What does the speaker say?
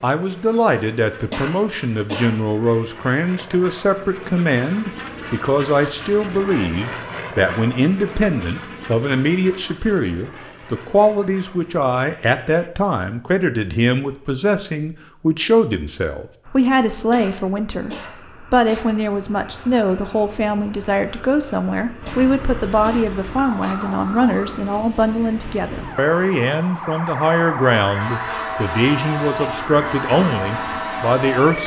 I was delighted at the promotion of General Rosecrans to a separate command because I still believed that when independent of an immediate superior, the qualities which I, at that time, credited him with possessing would show themselves. We had a sleigh for winter, but if when there was much snow the whole family desired to go somewhere, we would put the body of the farm wagon on runners and all bundle in together. And from the higher ground, the vision was obstructed only by the earth's